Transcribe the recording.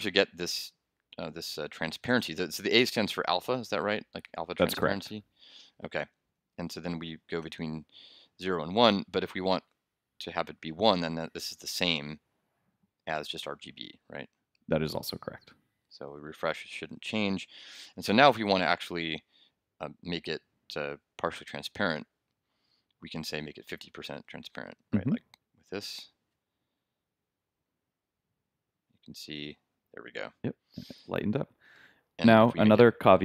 to get this transparency. So the A stands for alpha, is that right? Like alpha transparency? That's correct. Okay. And so then we go between 0 and 1, but if we want to have it be 1, then this is the same as just RGB, right? That is also correct. So we refresh, it shouldn't change. And so now if we want to actually make it partially transparent, we can say make it 50% transparent, right? Like with this. You can see, there we go. Yep, lightened up. And now another caveat.